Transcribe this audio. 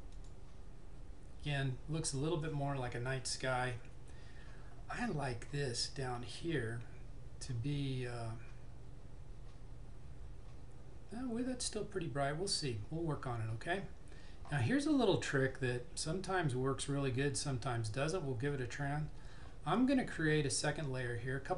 Again, looks a little bit more like a night sky. I like this down here to be well, that's still pretty bright. We'll see. We'll work on it, okay? Now here's a little trick that sometimes works really good, sometimes doesn't. We'll give it a try. I'm going to create a second layer here,